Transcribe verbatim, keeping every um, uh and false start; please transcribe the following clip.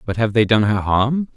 But have they done her harm?